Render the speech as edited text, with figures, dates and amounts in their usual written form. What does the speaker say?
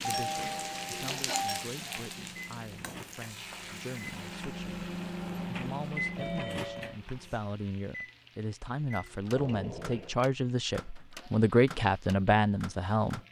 division assembled in Great Britain, Ireland, France, Germany, and Switzerland, and from almost every nation and principality in Europe. It is time enough for little men to take charge of the ship when the great captain abandons the helm.